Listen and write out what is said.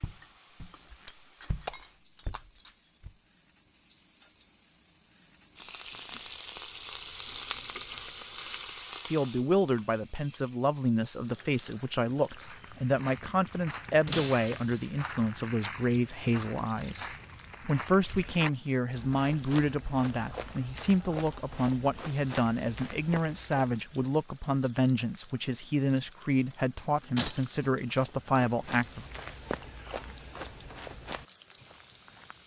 Feel bewildered by the pensive loveliness of the face at which I looked, and that my confidence ebbed away under the influence of those grave hazel eyes. When first we came here, his mind brooded upon that, and he seemed to look upon what he had done as an ignorant savage would look upon the vengeance which his heathenish creed had taught him to consider a justifiable act of